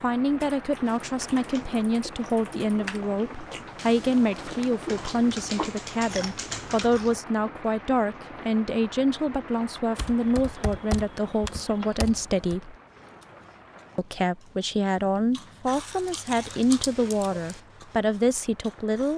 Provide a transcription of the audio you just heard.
Finding that I could now trust my companions to hold the end of the rope, I again made 3 or 4 plunges into the cabin, although it was now quite dark, and a gentle but long swerve from the northward rendered the hold somewhat unsteady. The cap which he had on fell from his head into the water, but of this he took little